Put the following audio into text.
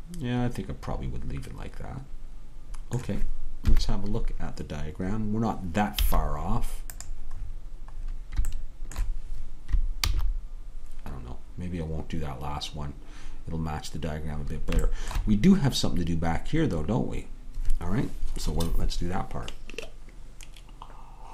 Yeah, I think I probably would leave it like that. Okay, let's have a look at the diagram. We're not that far off. I don't know. Maybe I won't do that last one. It'll match the diagram a bit better. We do have something to do back here though, don't we? All right, so let's do that part.